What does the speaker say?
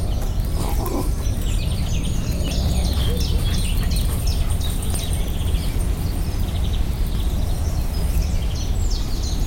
(no speech)